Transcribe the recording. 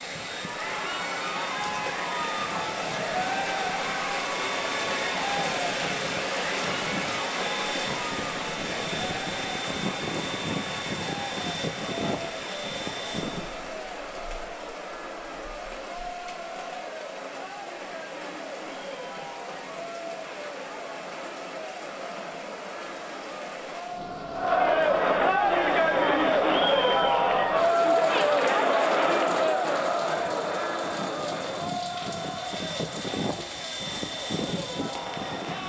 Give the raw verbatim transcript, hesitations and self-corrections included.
(no speech)